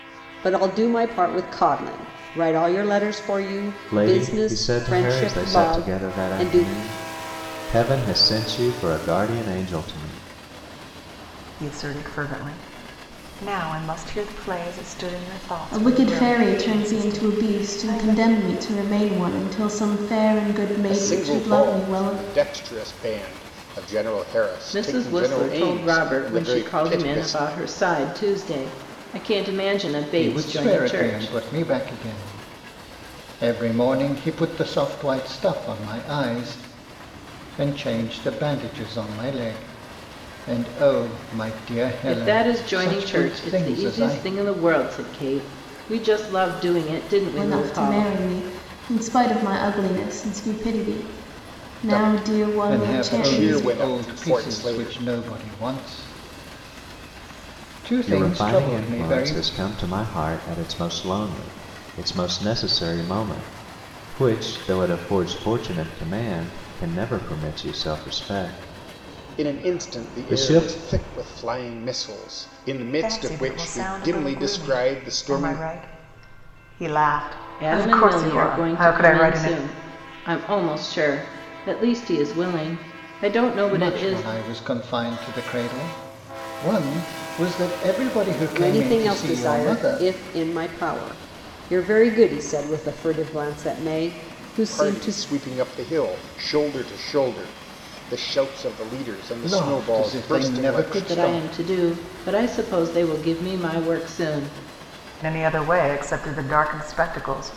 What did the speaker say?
But I'll do my part with Codlin. Write all your letters for you, Lady, business, he said to friendship, her as they sat together that afternoon, Heaven has sent you for a guardian angel to me. He asserted fervently. Now I must hear the play as it stood in your thoughts. A wicked fairy turns me into a beast and condemned me to remain one until some fair and good maiden should love me well. A dexterous band of General Harris. Mrs. Whistler told Robert when she called him in about her side Tuesday. I can't imagine a Bates joining church. He would swear at me and put me back again. Every morning he put the soft white stuff on my eyes and changed the bandages on my leg. And oh, my dear Helen, if that is joining church, it's the easiest thing in the world, said Kate. We just loved doing it, didn't we, Ruth Hall? Enough to marry me, in spite of my ugliness and stupidity. Now, dear one, will cherish the old pieces which nobody wants. Two things troubled me very much. Has come to my heart at its most lonely, its most necessary moment, which, though it affords fortune and command, can never permit you self-respect. In an instant, the air was thick with flying missiles, in the midst of which we dimly described the stormy... Am I right? He laughed. Adam and Millie are going to come in soon. I'm almost sure. At least he is willing. I don't know what it is. When I was confined to the cradle. One was that everybody who came in to see your mother... if in my power. You're very good, he said with a furtive glance at May, who seemed to... sweeping up the hill, shoulder to shoulder. The shouts of the leaders and the snowballs bursting like that I am to do, but I suppose they will give me my work soon. In any other way except through the darkened spectacles.